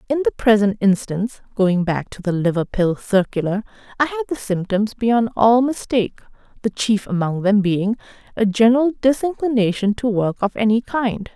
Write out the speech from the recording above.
In the present instance, going back to the liver pill circular, I had the symptoms beyond all mistake, the chief among them being a general disinclination to work of any kind.